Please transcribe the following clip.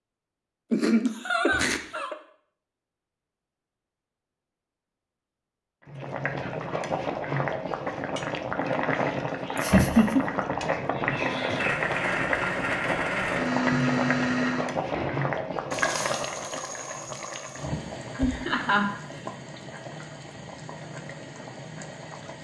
(no speech)